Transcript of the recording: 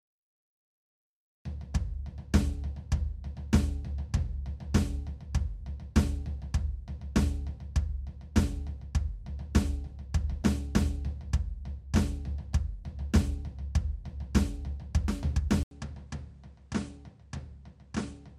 (no speech)